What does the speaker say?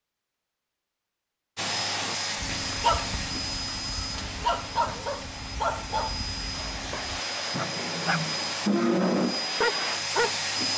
(no speech)